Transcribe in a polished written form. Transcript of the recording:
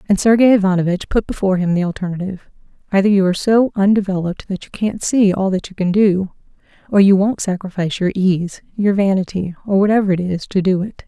And Sergei Ivanovich put before him the alternative. Either you are so undeveloped that you can't see all that you can do, or you won't sacrifice your ease, your vanity, or whatever it is to do it.